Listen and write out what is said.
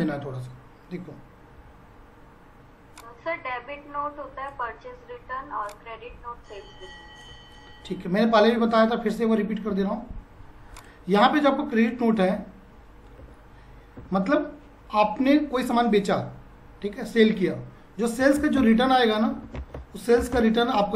देना थोड़ा सा देखो सर। डेबिट नोट होता है परचेज रिटर्न और क्रेडिट नोट सेल्स रिटर्न। ठीक है, मैंने पहले भी बताया था, फिर से वो रिपीट कर दे रहा हूँ। यहाँ पे जो आपको क्रेडिट नोट है मतलब आपने कोई सामान बेचा, ठीक है, सेल किया, जो सेल्स का जो रिटर्न आएगा ना, उस सेल्स का रिटर्न आपको